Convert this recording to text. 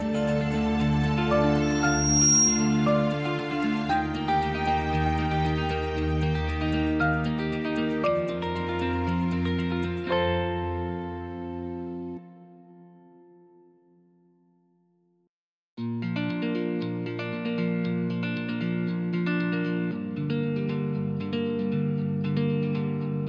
(no speech)